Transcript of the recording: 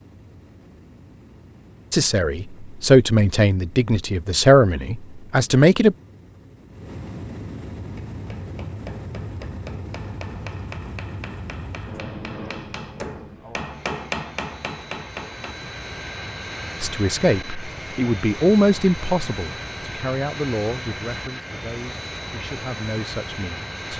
necessary so to maintain the dignity of the ceremony as to make it to escape, it would be almost impossible to carry out the law with reference to those who should have no such means.